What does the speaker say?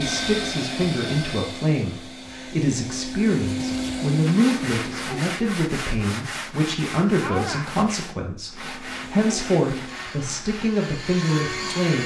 He sticks his finger into a flame. It is experienced when the movement is connected with the pain which he undergoes in consequence. Henceforth, the sticking of the finger in flame